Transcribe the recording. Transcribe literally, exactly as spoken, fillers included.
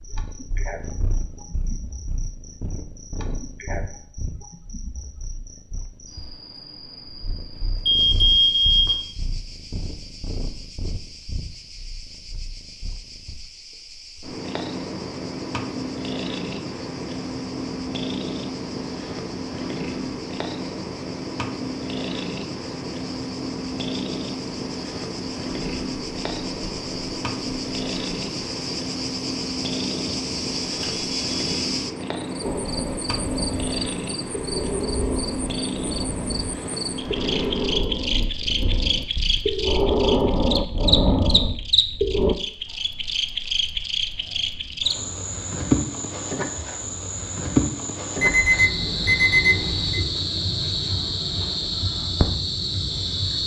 (no speech)